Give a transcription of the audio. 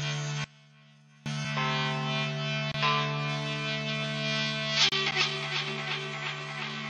(no speech)